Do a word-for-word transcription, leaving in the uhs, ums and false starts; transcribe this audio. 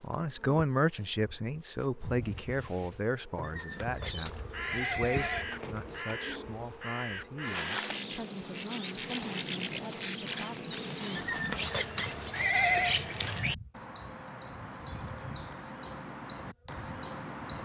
Honest-going merchant ships ain't so plaguey careful of their spars as that chap. Leastways, not such small fry as he is. Presence of mind sometimes means the absence of faculty in humans.